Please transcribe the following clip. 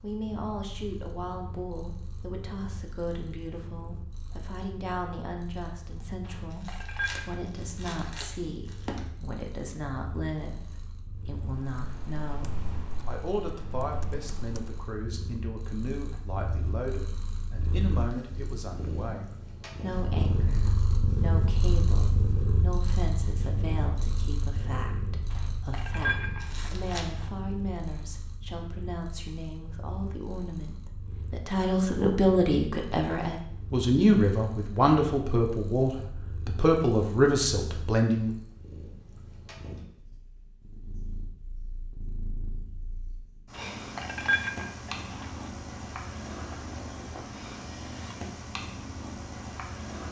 We may all shoot a wild bull that would toss the good and beautiful, by fighting down the unjust and sensual. What it does not see, what it does not live, it will not know. I ordered the 5 best men of the cruise into a canoe lightly loaded, and in a moment it was underway. No anchor, no cable, no fences avail to keep a fact. A fact. A man of fine manners shall pronounce your name with all the ornament that titles of nobility could ever add. Was a new river with wonderful purple water, the purple of river silt blending